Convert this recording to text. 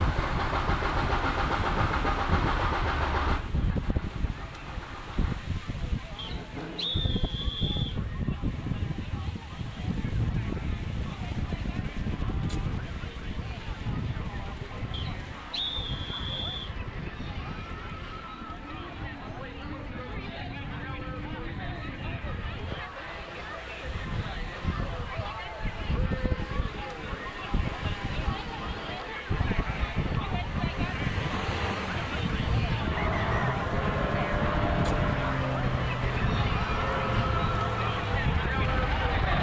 (no speech)